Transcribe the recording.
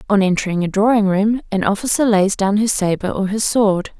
On entering a drawing room, an officer lays down his saber or his sword.